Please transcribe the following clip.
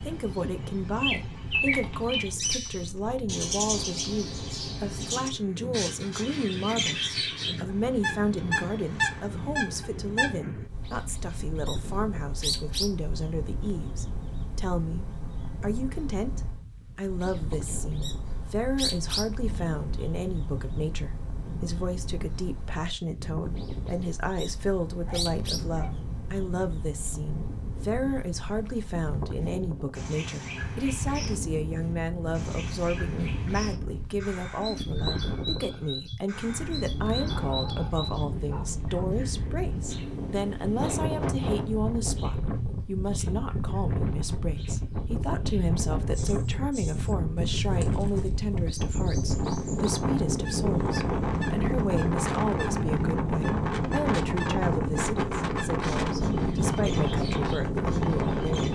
Think of what it can buy. Think of gorgeous pictures lighting your walls with beauty, of flashing jewels and gleaming marbles, of many fountain gardens, of homes fit to live in, not stuffy little farmhouses with windows under the eaves. Tell me, are you content? I love this scene. Fairer is hardly found in any book of nature. His voice took a deep, passionate tone, and his eyes filled with the light of love. I love this scene. Fairer is hardly found in any book of nature. It is sad to see a young man love absorbingly, madly, giving up all for love. Look at me, and consider that I am called, above all things, Doris Brace. Then, unless I am to hate you on the spot, you must not call me Miss Brace. He thought to himself that so charming a form must shrine only the tenderest of hearts, the sweetest of souls, and her way must always be a good way. I am a true child of the cities, said Doris, despite my country birth and rural name.